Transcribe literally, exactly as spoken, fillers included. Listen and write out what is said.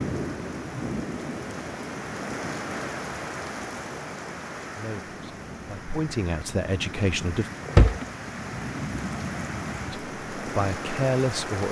By pointing out their educational difficulties, by a careless or